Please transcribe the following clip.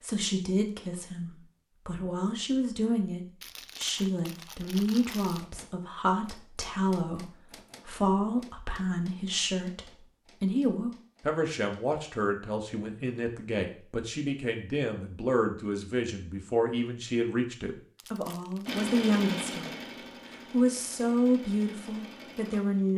So she did kiss him, but while she was doing it, she let 3 drops of hot tallow fall upon his shirt, and he awoke. Feversham watched her until she went in at the gate, but she became dim and blurred to his vision before even she had reached it. Of all was the youngest daughter, who was so beautiful that there were no